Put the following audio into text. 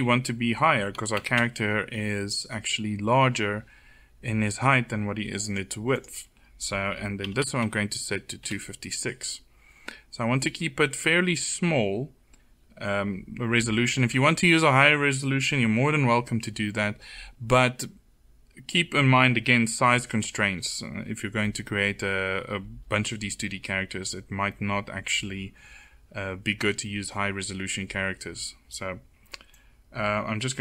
want to be higher because our character is actually larger in his height than what he is in its width. So, and then this one I'm going to set to 256. So I want to keep it fairly small, the resolution. If you want to use a higher resolution, you're more than welcome to do that, but keep in mind again size constraints. If you're going to create a bunch of these 2D characters, it might not actually be good to use high resolution characters. So I'm just